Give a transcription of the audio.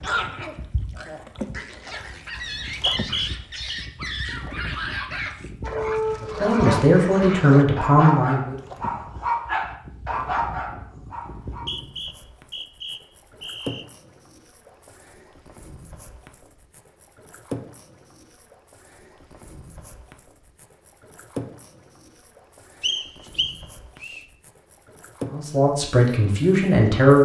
The film was therefore determined to harm my will. Onslaught spread confusion and terror